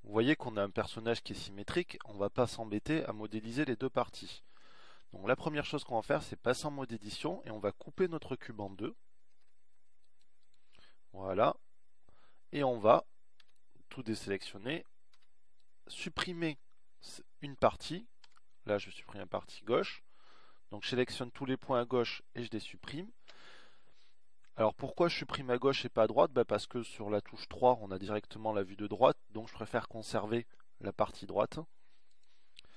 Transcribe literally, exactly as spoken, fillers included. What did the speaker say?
Vous voyez qu'on a un personnage qui est symétrique, on ne va pas s'embêter à modéliser les deux parties. Donc la première chose qu'on va faire, c'est passer en mode édition et on va couper notre cube en deux. Voilà. Et on va tout désélectionner, supprimer une partie. Là, je supprime la partie gauche. Donc je sélectionne tous les points à gauche et je les supprime. Alors pourquoi je supprime à gauche et pas à droite? Bah parce que sur la touche trois, on a directement la vue de droite, donc je préfère conserver la partie droite.